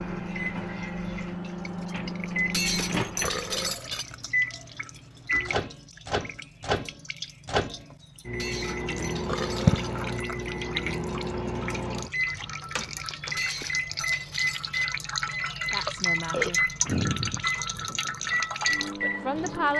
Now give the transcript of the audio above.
That's no magic. But from the palace